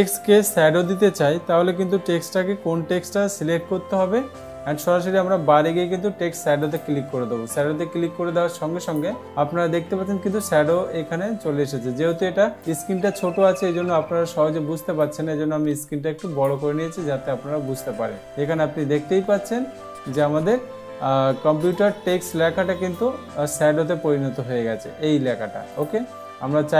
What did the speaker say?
টেক্সটকে shadow দিতে চাই তাহলে কিন্তু টেক্সটটাকে কোন টেক্সটটা সিলেক্ট করতে হবে এন্ড সরাসরি আমরা বাইরে গিয়ে কিন্তু টেক্সট শ্যাডোতে ক্লিক করে দেবো। শ্যাডোতে ক্লিক করে দেওয়ার সঙ্গে সঙ্গে আপনারা দেখতে পাচ্ছেন কিন্তু শ্যাডো এখানে চলে এসেছে। যেহেতু এটা স্ক্রিনটা ছোট আছে এই জন্য আপনারা সহজে বুঝতে পারছেন, এই জন্য আমি স্ক্রিনটা একটু বড় করে নিয়েছি যাতে আপনারা বুঝতে পারেন। এখানে আপনি দেখতেই পাচ্ছেন যে আমাদের কম্পিউটার টেক্সট লেখাটা কিন্তু শ্যাডোতে পরিণত হয়ে গেছে, এই লেখাটা। ওকে, আমরা